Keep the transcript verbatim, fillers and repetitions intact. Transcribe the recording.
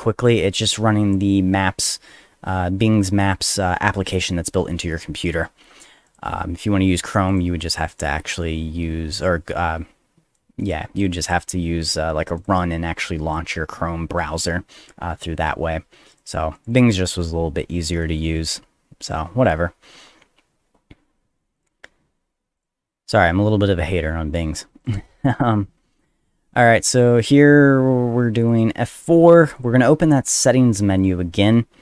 quickly. It's just running the Maps, uh, Bing's Maps uh, application that's built into your computer. Um, if you want to use Chrome, you would just have to actually use, or uh, yeah, you would just have to use uh, like a run and actually launch your Chrome browser uh, through that way. So Bing's just was a little bit easier to use. So whatever. Sorry, I'm a little bit of a hater on Bing's. um, all right, so here we're doing F four. We're going to open that settings menu again.